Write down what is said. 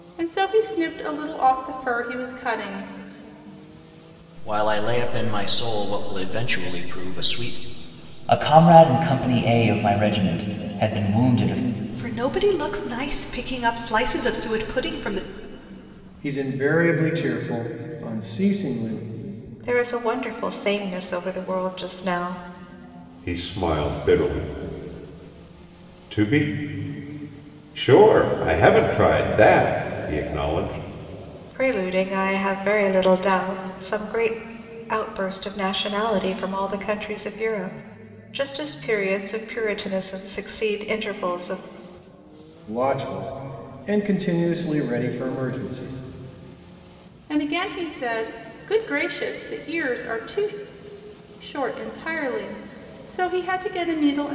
And so he snipped a little off the fur he was cutting. While I lay up in my soul what will eventually prove a sweet... A comrade in Company A of my regiment had been wounded. For nobody looks nice picking up slices of suet pudding from the... He's invariably cheerful, unceasingly. There is a wonderful sameness over the world just now. He smiled bitterly. To be? Sure, I haven't tried that, he acknowledged. Preluding, I have very little doubt, some great outburst of nationality from all the countries of Europe, just as periods of Puritanism succeed intervals of... Watchful, and continuously ready for emergencies. And again he said, good gracious, the ears are too short entirely, so he had to get a needle